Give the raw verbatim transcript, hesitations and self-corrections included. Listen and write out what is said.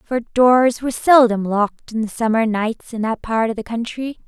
for doors were seldom locked in the summer nights in that part of the country.